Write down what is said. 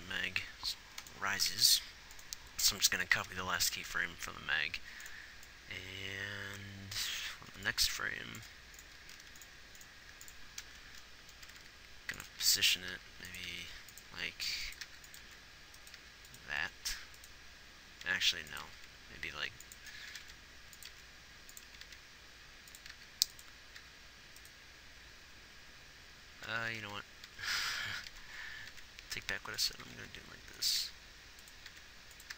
mag rises. So I'm just going to copy the last keyframe from the mag. And on the next frame, I'm going to position it maybe like that. Actually, no. Maybe like you know what? Take back what I said. I'm going to do it like this.